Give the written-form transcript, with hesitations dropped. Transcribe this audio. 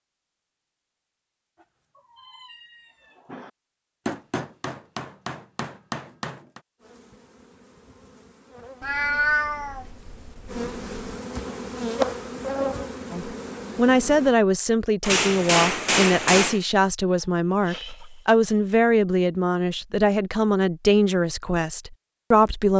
When I said that I was simply taking a walk and that icy Shasta was my mark, I was invariably admonished that I had come on a dangerous quest. Dropped below